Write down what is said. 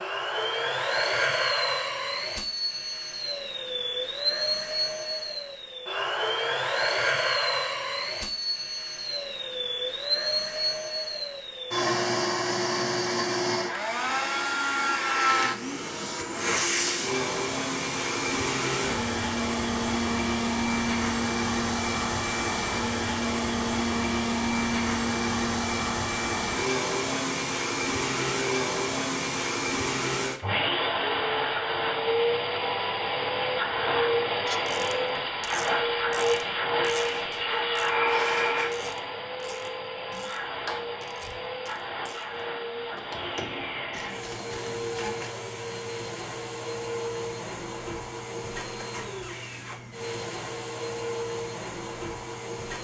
(no speech)